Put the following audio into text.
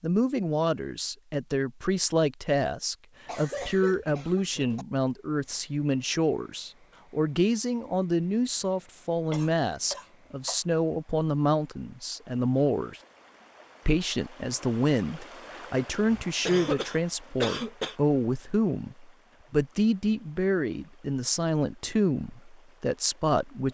The moving waters, at their priest-like task of pure ablution round earth's human shores, or gazing on the new soft fallen mask of snow upon the mountains and the moors. Patient as the wind, I turn to share the transport, oh, with whom? But thee deep buried in the silent tomb, that spot which